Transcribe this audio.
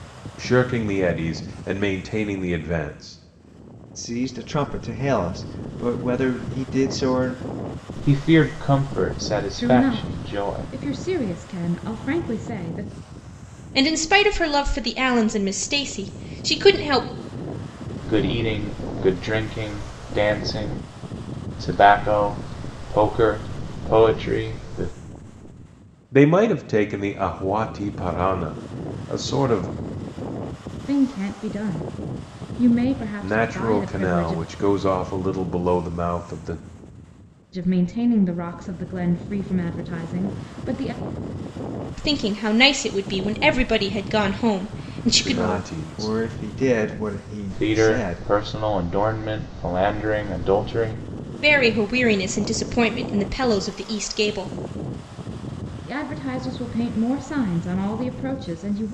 shirking the eddies and maintaining the advance. Seized a trumpet to hail us, but whether he did so or... He feared comfort, satisfaction, joy. If you're serious, Ken, I'll frankly say that... And in spite of her love for the Allens and Miss Stacy, she couldn't help... Good eating, good drinking, dancing, tobacco, poker, poetry... They might have taken the Ahuati Parana, a sort of... Thing can't be done. You may perhaps... Natural canal which goes off a little below the mouth of the... of maintaining the rocks of the glen free from advertising, but the... Thinking how nice it would be when everybody had gone home, and she could... Or if he did, what he theater, said. Personal adornment, philandering, adultery. Bury her weariness and disappointment in the pillows of the East Gable. The advertisers will paint more signs on all the approaches, and you